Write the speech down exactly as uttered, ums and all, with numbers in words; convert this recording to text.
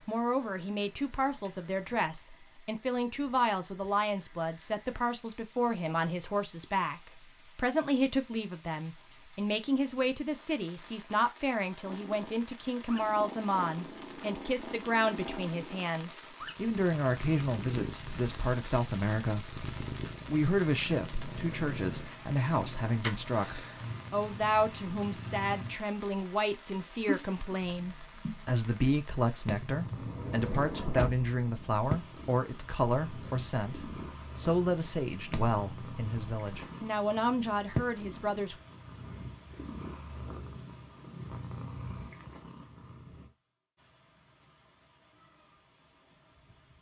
Moreover, he made two parcels of their dress, and filling two vials with the lion's blood, set the parcels before him on his horse's back. Presently he took leave of them, and making his way to the city, ceased not faring till he went into King Kamar al-Zaman, and kissed the ground between his hands. Even during our occasional visits to this part of South America, we heard of a ship, two churches, and a house having been struck. O thou to whom sad, trembling wights in fear complain. As the bee collects nectar, and departs without injuring the flower, or its color, or scent, so let a sage dwell in his village. Now when Amjad heard his brother's